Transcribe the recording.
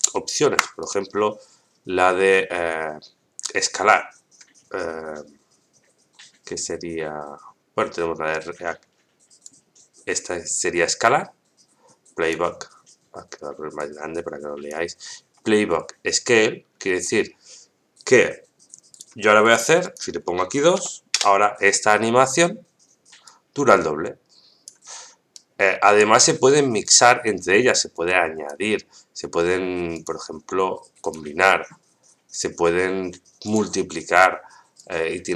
opciones, por ejemplo la de escalar, que sería, bueno, tenemos la de React, esta sería escalar, playback, voy a poner más grande para que lo leáis, playback scale, quiere decir que yo ahora voy a hacer, si le pongo aquí 2, ahora esta animación dura el doble. Además se pueden mixar entre ellas, se puede añadir, se pueden, por ejemplo, combinar, se pueden multiplicar y tiene